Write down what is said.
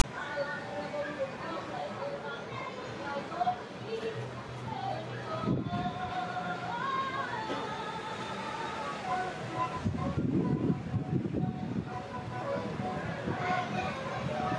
(no speech)